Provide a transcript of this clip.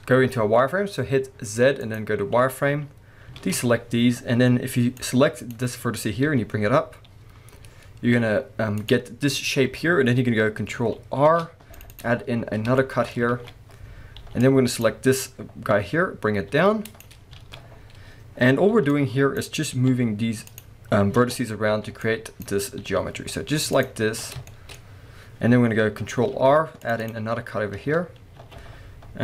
Go into a wireframe, so hit Z and then go to wireframe, deselect these, and then if you select this vertex here and you bring it up, you're gonna get this shape here, and then you can go Control R, add in another cut here, and then we're gonna select this guy here, bring it down, and all we're doing here is just moving these vertices around to create this geometry. So just like this, and then we're gonna go Control R, add in another cut over here,